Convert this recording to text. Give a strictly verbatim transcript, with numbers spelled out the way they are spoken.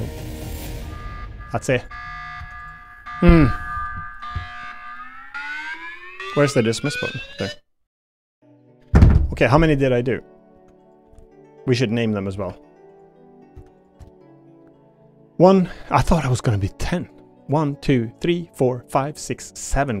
That's it. Hmm. Where's the dismiss button? There. Okay, how many did I do? We should name them as well. One. I thought I was going to be ten. One, two, three, four, five, six, seven